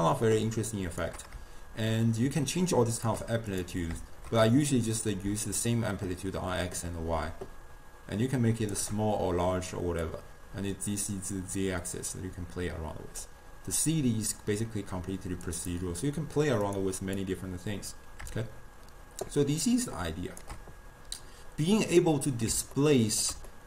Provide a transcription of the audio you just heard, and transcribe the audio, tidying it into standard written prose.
of very interesting effect. And you can change all this kind of amplitude, but I usually just use the same amplitude on X and Y. And you can make it small or large or whatever. And it's DC to Z-axis that you can play around with. The CD is basically completely procedural, so you can play around with many different things. Okay, so this is the idea. Being able to displace